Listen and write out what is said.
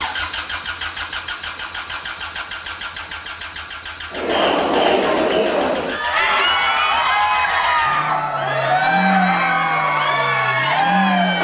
(no speech)